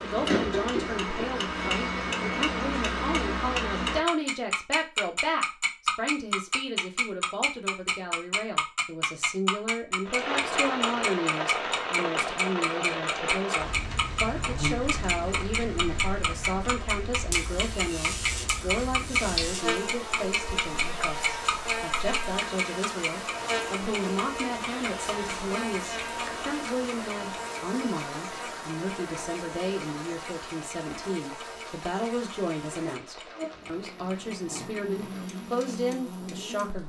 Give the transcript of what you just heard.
Dolphin John turned pale with fright, and Captain William calling out, "Down, Ajax! Back, girl, back!" sprang to his feet as if he would have vaulted over the gallery rail. It was a singular, and perhaps to our modern ears, the most unladylike proposal. But it shows how, even in the heart of a sovereign countess and a girl general, warlike desires may give place to gentle trust. Of Jephthah, judge of Israel, of whom the mock-mad Hamlet sang to Polonius, Count William had, on the morrow, a murky December day in the year 1417, the battle was joined as announced. Archers and spearmen closed in, the shock of